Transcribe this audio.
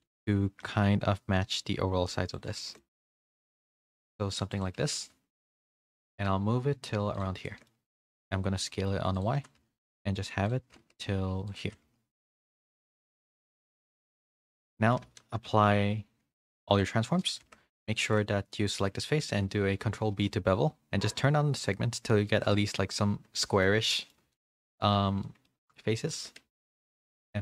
to kind of match the overall size of this. So something like this. And I'll move it till around here. I'm going to scale it on the Y and just have it till here. Now apply all your transforms. Make sure that you select this face and do a Control B to bevel and just turn on the segments till you get at least like some squarish faces.